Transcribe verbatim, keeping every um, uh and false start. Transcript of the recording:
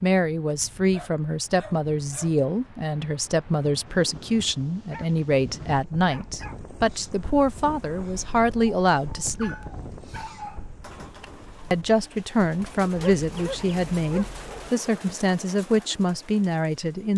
Mary was free from her stepmother's zeal and her stepmother's persecution, at any rate at night. But the poor father was hardly allowed to sleep. He had just returned from a visit which he had made, the circumstances of which must be narrated in